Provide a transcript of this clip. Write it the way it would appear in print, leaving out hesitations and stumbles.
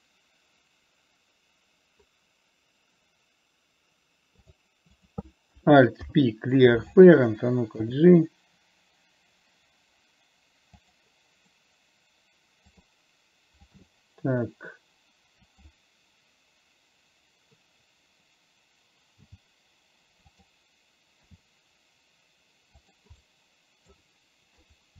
Alt-P, Clear Parent, а ну-ка G. Так.